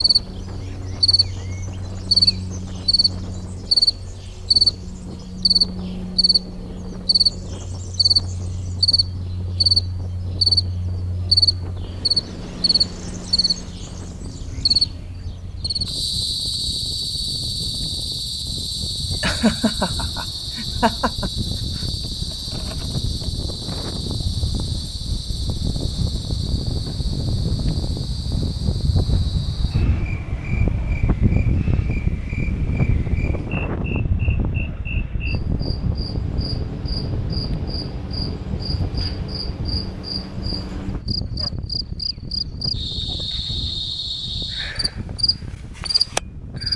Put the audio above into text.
(no speech)